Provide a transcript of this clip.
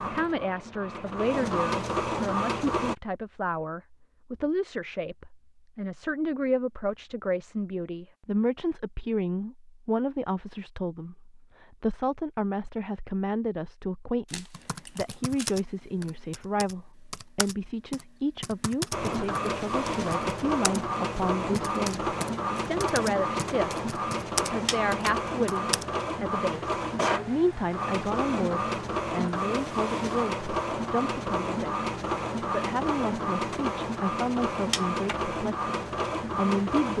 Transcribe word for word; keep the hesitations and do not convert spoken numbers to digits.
Helmet asters of later years are a much improved type of flower with a looser shape and a certain degree of approach to grace and beauty. The merchants appearing, one of the officers told them, "The Sultan our master hath commanded us to acquaint you that he rejoices in your safe arrival, and beseeches each of you to take the trouble to write a few lines upon this scroll." The stems are rather stiff, as they are half woody at the base. Meantime I got on board, and laying hold of the rope, jumped upon the deck. But having lost my speech, I found myself in great perplexity, and indeed